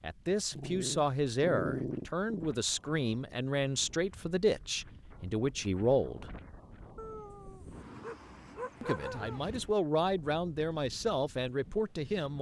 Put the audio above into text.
At this, Pew saw his error, turned with a scream, and ran straight for the ditch, into which he rolled. Think of it, I might as well ride round there myself and report to him